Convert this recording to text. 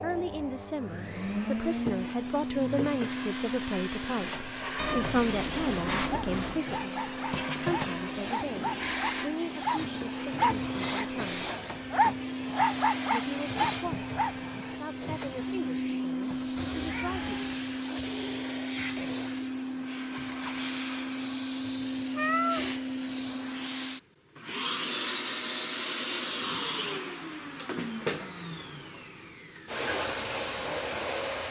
Early in December, the prisoner had brought her the manuscript of a play to type, and from that time on it became frequent, sometimes every day, bringing a few sheets of manuscript at a time. Nikki would sit quiet and stop tapping her fingers together to the dry heat.